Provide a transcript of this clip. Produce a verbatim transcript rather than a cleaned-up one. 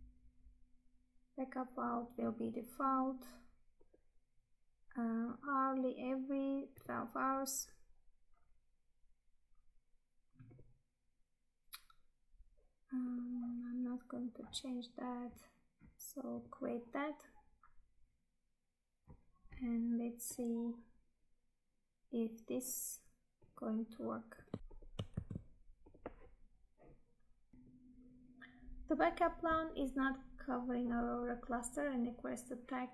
Backup vault will be default, uh, hourly every twelve hours. Um, I'm not going to change that, so create that, and let's see if this is going to work. The backup plan is not covering Aurora cluster and requested tag